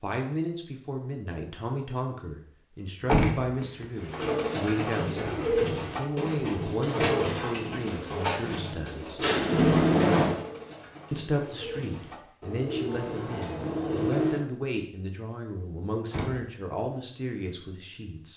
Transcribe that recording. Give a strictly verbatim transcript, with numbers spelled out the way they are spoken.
Five minutes before midnight, Tommy Tonker, instructed by Mister New, waited outside. Came away with one bag full of rings and shirt studs. Danced up the street, and then she let them in, and left them to wait in the drawing-room amongst furniture all mysterious with sheets.